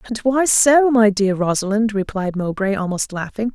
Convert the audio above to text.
"And why so, my dear Rosalind?" replied Mowbray, almost laughing.